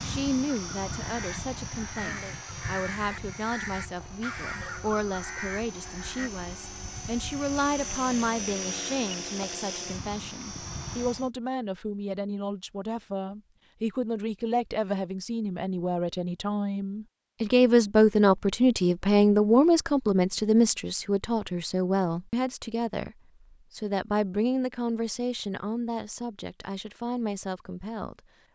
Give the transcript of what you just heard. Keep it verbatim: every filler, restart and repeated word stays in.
She knew that to utter such a complaint I would have to acknowledge myself weaker or less courageous than she was, and she relied upon my being ashamed to make such a confession. He was not a man of whom he had any knowledge whatever. He could not recollect ever having seen him anywhere at any time. It gave us both an opportunity of paying the warmest compliments to the mistress who had taught her so well. We heads together, so that by bringing the conversation on that subject I should find myself compelled,